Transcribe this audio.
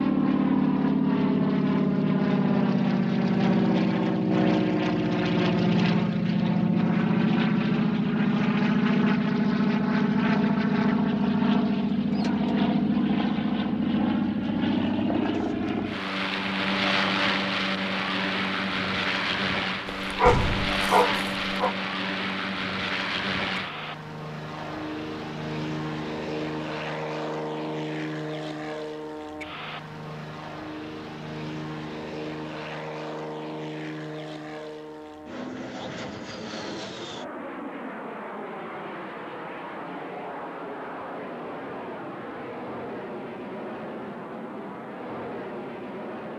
(no speech)